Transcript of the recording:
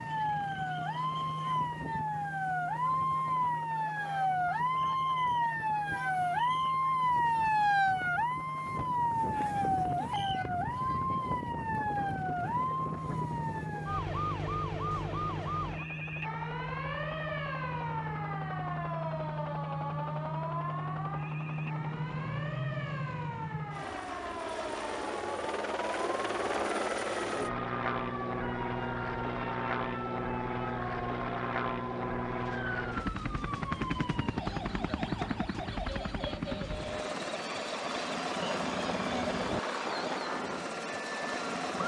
(no speech)